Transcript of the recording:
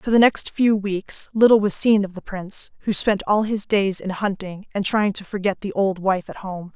For the next few weeks, little was seen of the prince, who spent all his days in hunting and trying to forget the old wife at home.